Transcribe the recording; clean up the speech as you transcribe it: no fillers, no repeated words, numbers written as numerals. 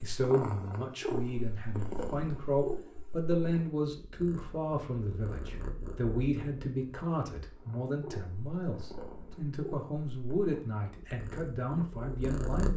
sowed much wheat and had a fine crop, but the land was too far from the village. The wheat had to be carted more than 10 miles into Pahom's wood at night and cut down 5 young lime